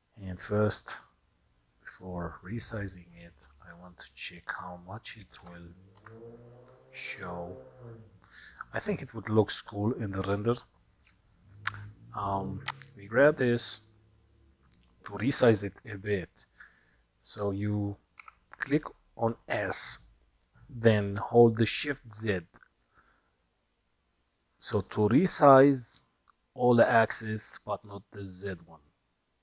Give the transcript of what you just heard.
And first, before resizing it, I want to check how much it will show. I think it would look cool in the render. We grab this to resize it a bit. So you click on S, then hold the Shift Z. So to resize all the axes but not the Z one.